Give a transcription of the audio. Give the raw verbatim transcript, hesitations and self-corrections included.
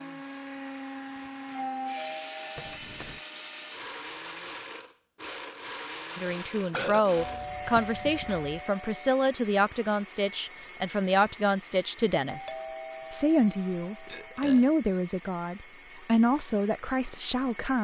wandering to and fro, conversationally, from Priscilla to the octagon stitch, and from the octagon stitch to Dennis. Say unto you, I know there is a God, and also that Christ shall come.